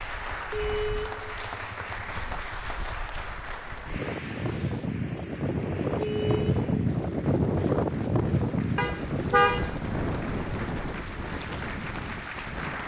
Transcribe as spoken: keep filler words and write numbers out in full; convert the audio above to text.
(no speech)